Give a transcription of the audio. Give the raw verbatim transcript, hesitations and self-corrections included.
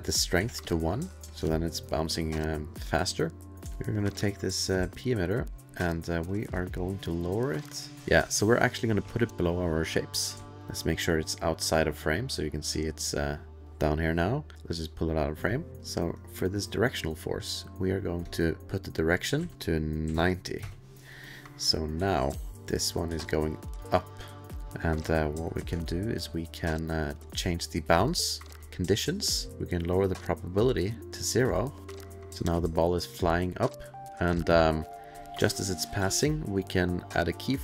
the strength to one, so then it's bouncing um, faster. We're going to take this uh, P emitter and uh, we are going to lower it. Yeah, so we're actually going to put it below our shapes. Let's make sure it's outside of frame, so you can see it's uh, down here now. Let's just pull it out of frame. So for this directional force, we are going to put the direction to ninety. So now this one is going up. And uh, what we can do is we can uh, change the bounce conditions. We can lower the probability to zero. So now the ball is flying up, and um, just as it's passing, we can add a keyframe